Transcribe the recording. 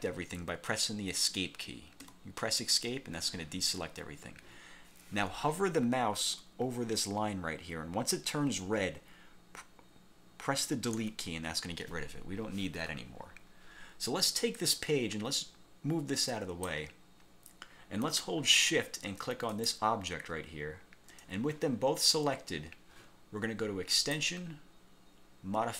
everything by pressing the escape key. You press escape and that's going to deselect everything. Now hover the mouse over this line right here, and once it turns red, press the delete key and that's going to get rid of it. We don't need that anymore. So let's take this page and let's move this out of the way. And let's hold shift and click on this object right here. And with them both selected, we're going to go to Extension, Modify